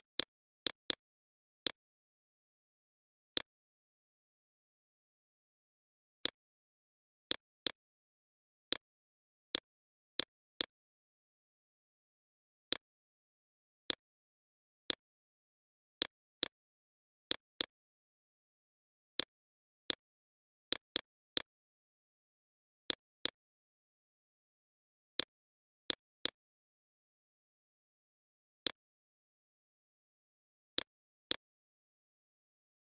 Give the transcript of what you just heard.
(no speech)